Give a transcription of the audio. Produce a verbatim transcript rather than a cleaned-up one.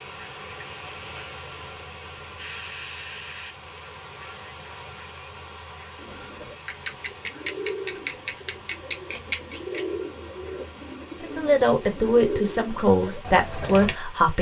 It took a little enthusiasm to some crows that were hopping